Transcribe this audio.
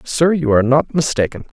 Sir, you are not mistaken.